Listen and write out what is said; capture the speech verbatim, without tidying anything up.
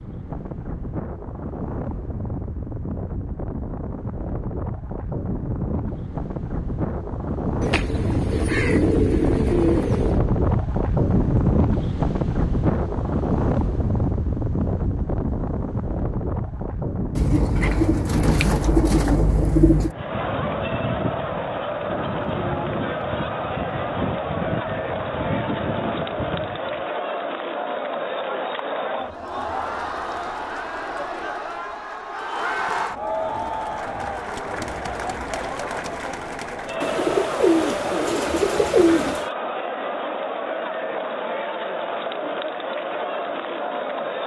(no speech)